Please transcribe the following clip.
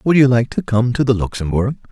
Would you like to come to the Luxembourg?